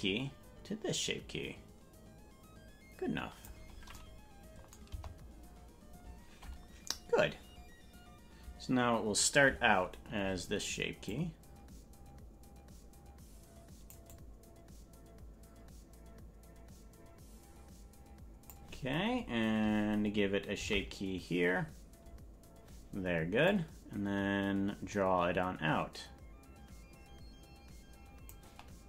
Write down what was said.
key to this shape key. Good enough. Good. So now it will start out as this shape key. Okay, and give it a shape key here. There, good. And then draw it on out.